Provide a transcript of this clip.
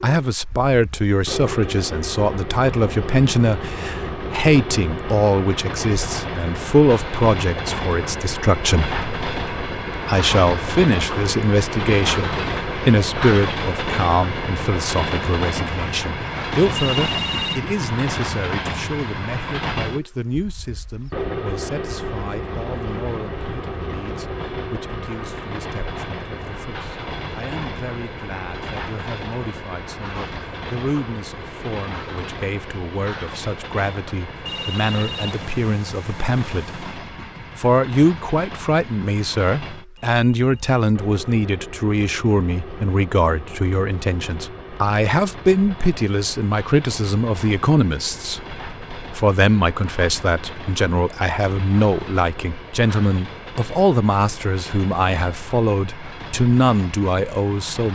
I have aspired to your suffrages and sought the title of your pensioner, hating all which exists and full of projects for its destruction. I shall finish this investigation in a spirit of calm and philosophical resignation. Still further, it is necessary to show the method by which the new system will satisfy all the moral and political needs which induced the establishment of the first. I am very glad that you have modified somewhat the rudeness of form which gave to a work of such gravity the manner and appearance of a pamphlet. For you quite frightened me, sir, and your talent was needed to reassure me in regard to your intentions. I have been pitiless in my criticism of the economists. For them I confess that, in general, I have no liking. Gentlemen, of all the masters whom I have followed, to none do I owe so